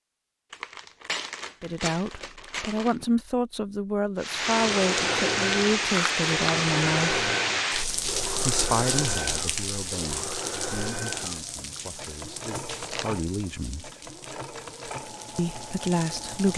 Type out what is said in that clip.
Spit it out. But I want some thoughts of the world that's far away to take the real taste of it out of my mouth. He spied and had the hero Bane, men and fluctuating sleep, hardy liegemen. At last, look